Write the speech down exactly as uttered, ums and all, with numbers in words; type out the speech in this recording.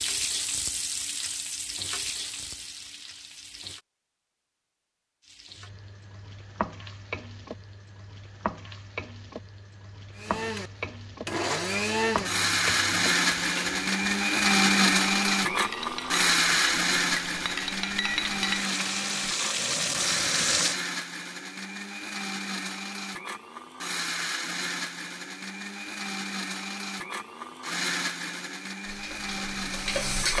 You